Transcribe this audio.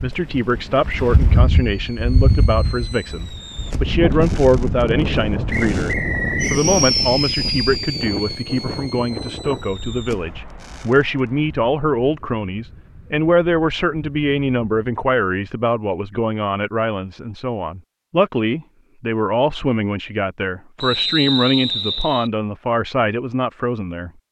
Mr. Teebrick stopped short in consternation and looked about for his vixen, but she had run forward without any shyness to greet her. For the moment, all Mr. Teebrick could do was to keep her from going into Stokoe to the village, where she would meet all her old cronies, and where there were certain to be any number of inquiries about what was going on at Rylands and so on. Luckily, they were all swimming when she got there, for a stream running into the pond on the far side, it was not frozen there.